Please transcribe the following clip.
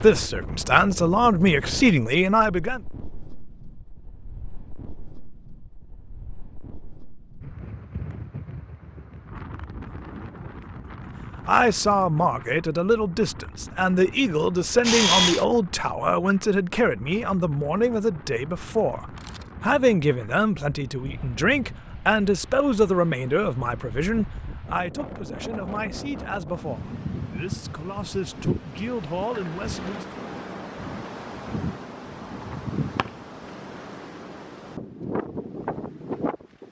This circumstance alarmed me exceedingly, and I began... I saw Margate at a little distance, and the eagle descending on the old tower whence it had carried me on the morning of the day before. Having given them plenty to eat and drink, and disposed of the remainder of my provision, I took possession of my seat as before. This Colossus took Guildhall in Westminster.